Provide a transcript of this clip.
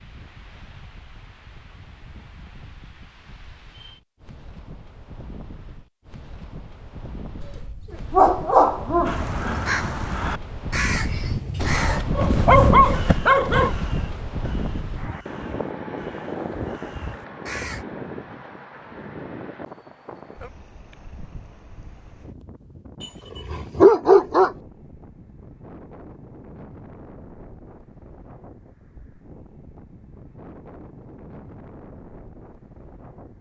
(no speech)